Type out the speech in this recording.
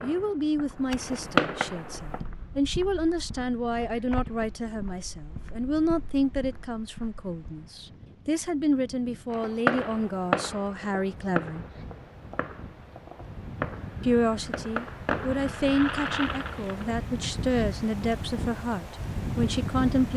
You will be with my sister, she had said, and she will understand why I do not write to her myself, and will not think that it comes from coldness. This had been written before Lady Ongar saw Harry Clavering. Curiosity, would I fain catch an echo of that which stirs in the depths of her heart when she contemplates